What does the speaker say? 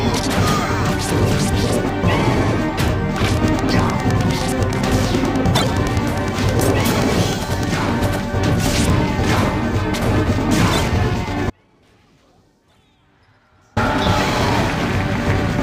(no speech)